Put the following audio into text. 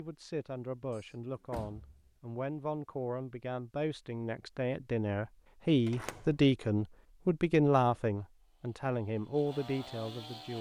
He would sit under a bush and look on, and when Von Koren began boasting next day at dinner, he, the deacon, would begin laughing and telling him all the details of the duel.